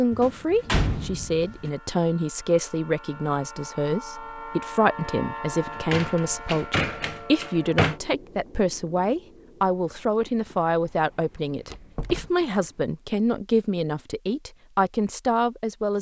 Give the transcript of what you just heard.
Godfrey?" she said, in a tone he scarcely recognised as hers. It frightened him, as if it came from a sepulchre. "If you do not take that purse away, I will throw it in the fire without opening it. If my husband cannot give me enough to eat, I can starve as well as